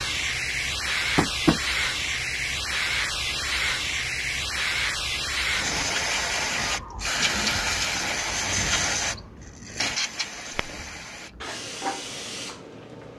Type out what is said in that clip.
(no speech)